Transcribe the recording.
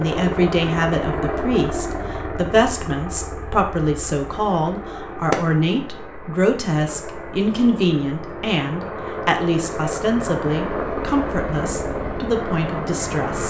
the everyday habit of the priest, the vestments, properly so called, are ornate, grotesque, inconvenient, and, at least ostensibly, comfortless to the point of distress.